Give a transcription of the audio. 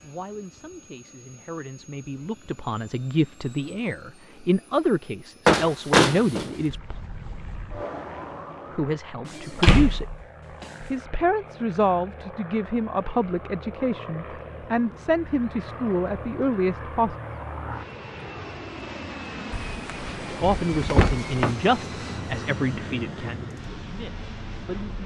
While in some cases inheritance may be looked upon as a gift to the heir, in other cases, elsewhere noted, it is who has helped to produce it. His parents resolved to give him a public education and send him to school at the earliest possible, often resulting in injustice, as every defeated candidate admits, but